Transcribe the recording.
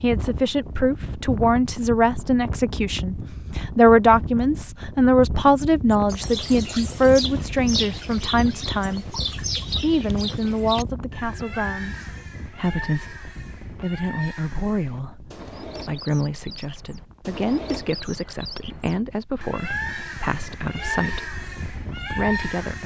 He had sufficient proof to warrant his arrest and execution. There were documents, and there was positive knowledge that he had conferred with strangers from time to time, even within the walls of the castle grounds. Habitants, evidently arboreal, I grimly suggested. Again his gift was accepted, and, as before, passed out of sight. We ran together